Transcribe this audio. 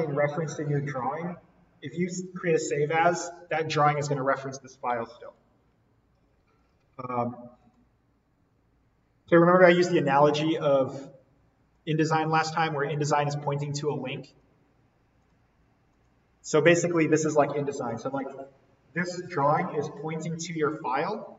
referenced in your drawing, if you create a save as, that drawing is going to reference this file still. So remember I used the analogy of InDesign last time, where InDesign is pointing to a link. So basically this is like InDesign. So like this drawing is pointing to your file,